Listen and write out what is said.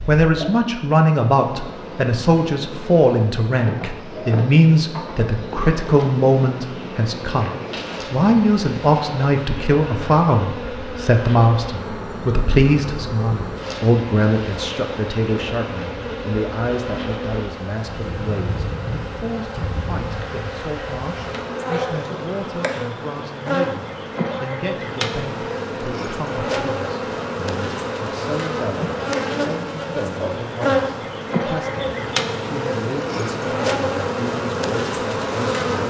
When there is much running about and the soldiers fall into rank, it means that the critical moment has come. "Why use an ox knife to kill a fowl?" said the master, with a pleased smile. Old Gremlin had struck the table sharply, and the eyes that looked out of his mask were ablaze. Forced to fight to get so harsh, pushed into water and grass middle, and yet to get back to the top of the house. And so fell, plastic. He had lived this